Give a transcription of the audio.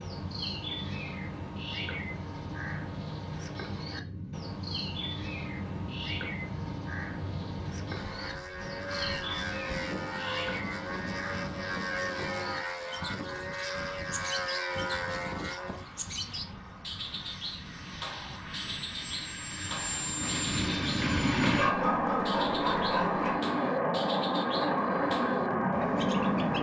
(no speech)